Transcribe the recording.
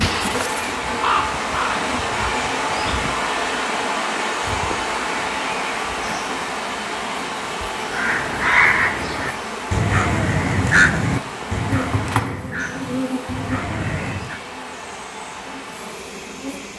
(no speech)